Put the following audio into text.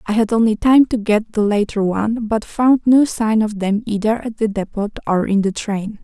I had only time to get the later one, but found no sign of them either at the depot or in the train.